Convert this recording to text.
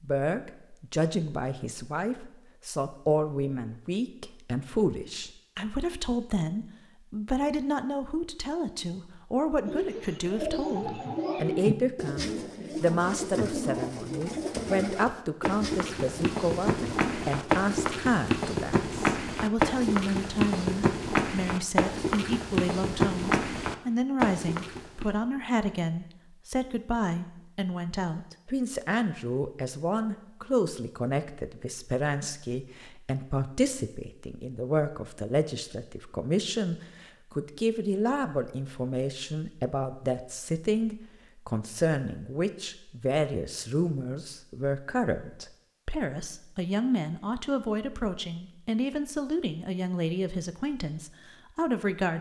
Berg, judging by his wife, thought all women weak and foolish. I would have told then, but I did not know who to tell it to, or what good it could do if told. And Abraham, the master of ceremonies, went up to Countess Bezúkhova and asked her to dance. I will tell you another time, Mary said in equally low tones, and then rising, put on her hat again, said goodbye, and went out. Prince Andrew, as one closely connected with Speransky and participating in the work of the Legislative Commission, could give reliable information about that sitting, concerning which various rumors were current. Paris, a young man ought to avoid approaching and even saluting a young lady of his acquaintance, out of regard